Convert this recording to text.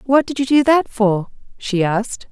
"What did you do that for?" she asked.